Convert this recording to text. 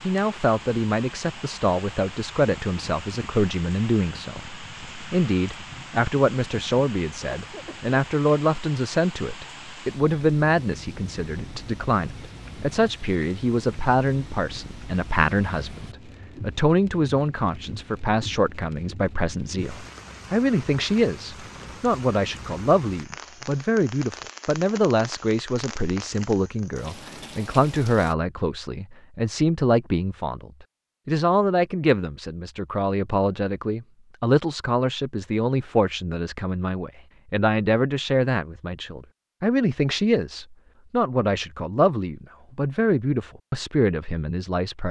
He now felt that he might accept the stall without discredit to himself as a clergyman in doing so. Indeed, after what Mr. Sowerby had said, and after Lord Lufton's assent to it, it would have been madness, he considered, to decline it. At such period he was a pattern parson and a pattern husband, atoning to his own conscience for past shortcomings by present zeal. I really think she is. Not what I should call lovely, but very beautiful. But nevertheless, Grace was a pretty, simple-looking girl, and clung to her ally closely, and seemed to like being fondled. "It is all that I can give them," said Mr. Crawley apologetically. "A little scholarship is the only fortune that has come in my way, and I endeavored to share that with my children. I really think she is. Not what I should call lovely, you know, but very beautiful." A spirit of him and his life's